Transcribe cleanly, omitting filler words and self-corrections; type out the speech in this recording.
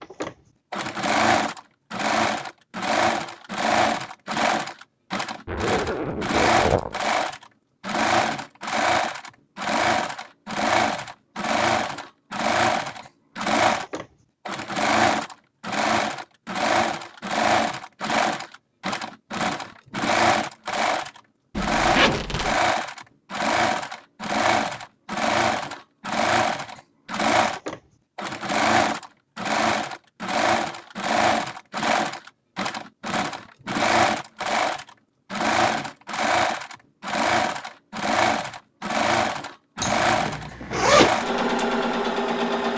(no speech)